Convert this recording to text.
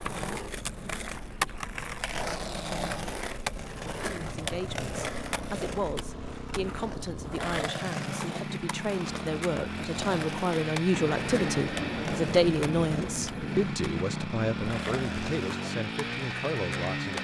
Engagements. As it was, the incompetence of the Irish hands, who had to be trained to their work at a time requiring unusual activity, was a daily annoyance. Big 2 was to buy up enough early potatoes to send 15 carload lots into